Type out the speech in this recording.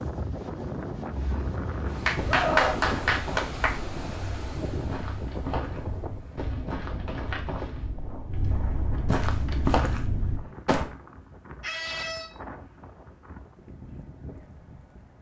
(no speech)